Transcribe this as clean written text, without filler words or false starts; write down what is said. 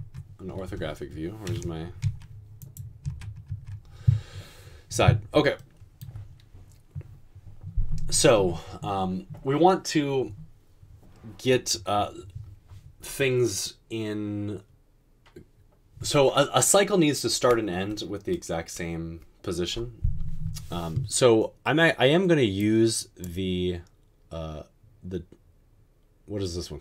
an orthographic view. Where's my side? Okay. So we want to get things in. So a cycle needs to start and end with the exact same position. So I am going to use the what is this one